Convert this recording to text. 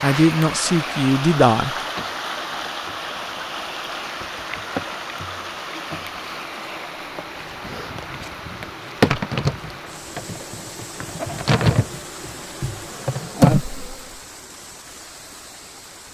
I did not seek you, did I?